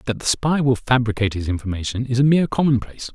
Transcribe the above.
That the spy will fabricate his information is a mere commonplace.